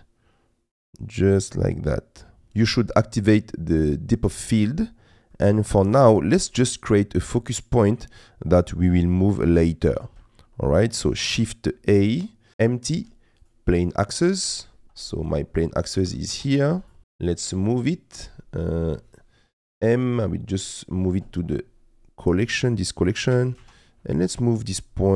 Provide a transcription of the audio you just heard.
just like that. You should activate the depth of field, and for now let's just create a focus point that we will move later. All right, so Shift A, empty plane axis. So my plane axis is here. Let's move it. M, I will just move it to the collection, this collection, and let's move this point